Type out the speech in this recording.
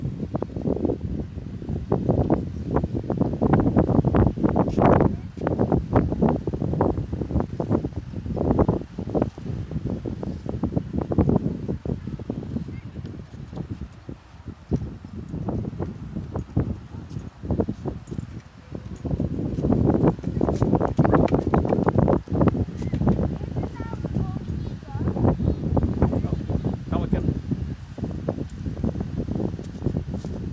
(no speech)